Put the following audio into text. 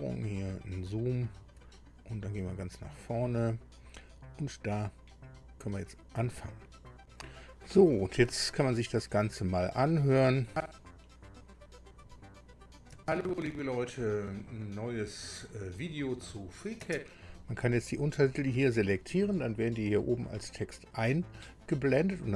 Hier ein Zoom und dann gehen wir ganz nach vorne und da können wir jetzt anfangen. So, und jetzt kann man sich das Ganze mal anhören. Hallo liebe Leute, ein neues Video zu FreeCAD. Man kann jetzt die Untertitel hier selektieren, dann werden die hier oben als Text eingeblendet und